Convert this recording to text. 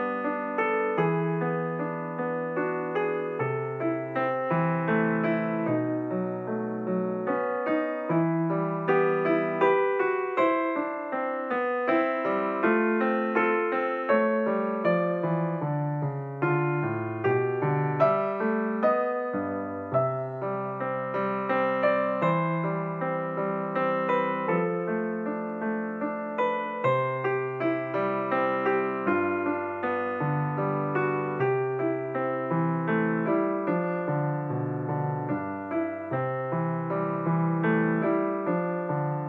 (no speech)